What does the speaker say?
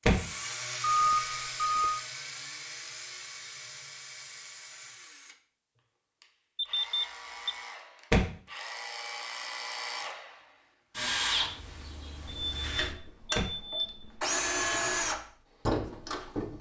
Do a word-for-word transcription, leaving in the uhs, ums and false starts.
(no speech)